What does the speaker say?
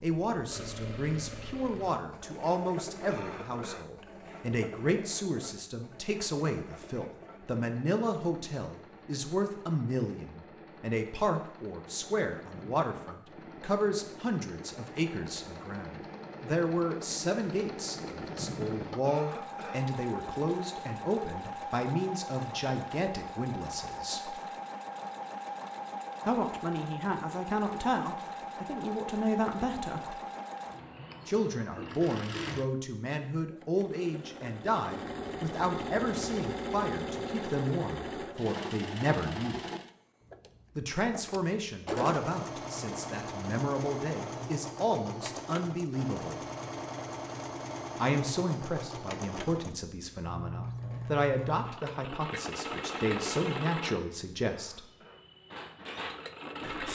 A water system brings pure water to almost every household, and a great sewer system takes away the filth. The Manila Hotel is worth $1 million, and a park or square on the waterfront covers hundreds of acres of ground. There were 7 gates through this old wall, and they were closed and opened by means of gigantic windlasses. How much money he has, I cannot tell. I think you ought to know that better. Children are born, grow to manhood, old age, and die without ever seeing fire to keep them warm, for they never need it. The transformation brought about since that memorable day is almost unbelievable. I am so impressed by the importance of these phenomena that I adopt the hypothesis which they so naturally suggest.